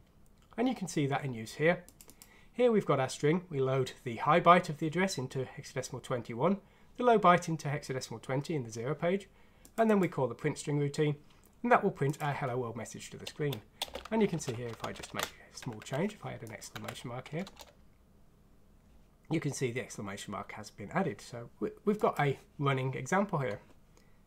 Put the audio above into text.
And you can see that in use here. Here we've got our string. We load the high byte of the address into hexadecimal 21, the low byte into hexadecimal 20 in the 0 page, and then we call the print string routine, and that will print our hello world message to the screen. And you can see here, if I just make a small change, if I add an exclamation mark here, you can see the exclamation mark has been added. So we've got a running example here.